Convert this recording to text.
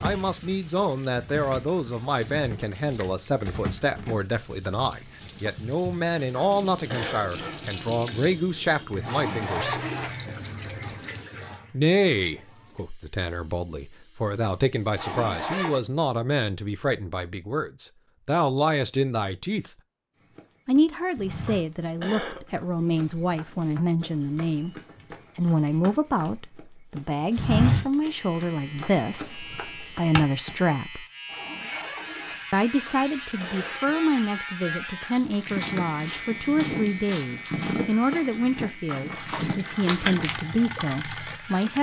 I must needs own that there are those of my band can handle a 7-foot staff more deftly than I, yet no man in all Nottinghamshire can draw a grey goose shaft with my fingers. Nay, quoth the tanner boldly, for thou taken by surprise, he was not a man to be frightened by big words. Thou liest in thy teeth. I need hardly say that I looked at Romaine's wife when I mentioned the name, and when I move about, the bag hangs from my shoulder like this, by another strap. I decided to defer my next visit to 10 Acres Lodge for 2 or 3 days, in order that Winterfield, if he intended to do so, might have